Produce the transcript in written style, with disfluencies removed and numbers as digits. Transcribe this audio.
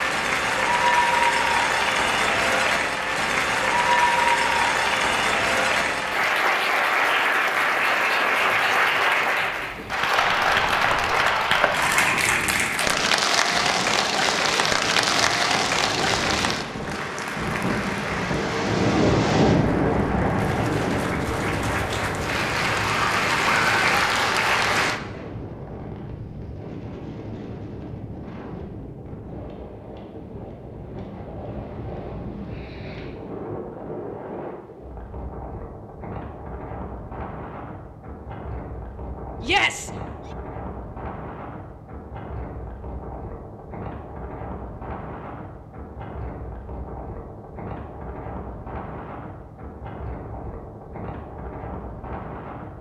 Yes!